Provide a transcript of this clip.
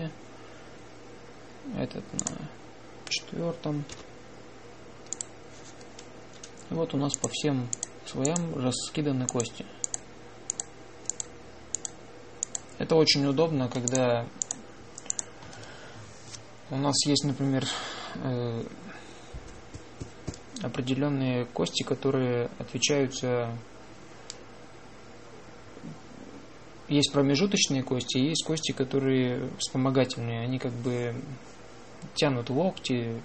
этот на 4. И вот у нас по всем слоям раскиданы кости. Это очень удобно, когда у нас есть, например, определенные кости, которые отвечают. Есть промежуточные кости, есть кости, которые вспомогательные. Они как бы тянут локти,